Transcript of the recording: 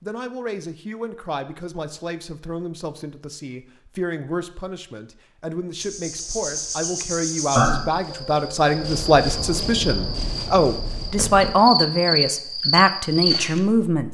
Then I will raise a hue and cry because my slaves have thrown themselves into the sea, fearing worse punishment, and when the ship makes port, I will carry you out as baggage without exciting the slightest suspicion. Oh. Despite all the various back-to-nature movements,